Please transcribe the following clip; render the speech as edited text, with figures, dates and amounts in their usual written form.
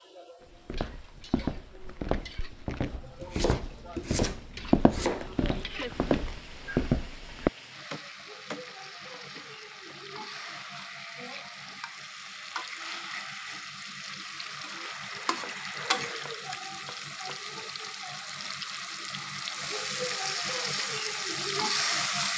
(no speech)